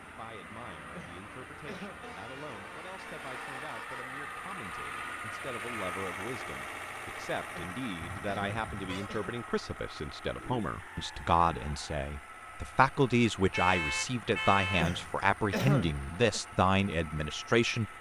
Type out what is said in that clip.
I admire the interpretation, and that alone, what else have I turned out but a mere commentator instead of a lover of wisdom? Except, indeed, that I happen to be interpreting Chrysippus instead of Homer. To God and say, the faculties which I received at thy hands for apprehending this thine administration